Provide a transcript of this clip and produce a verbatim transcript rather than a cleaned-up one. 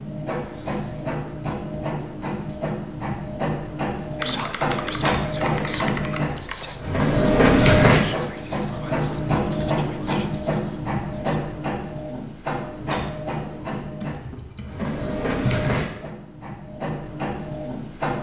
Response, response, response, situations.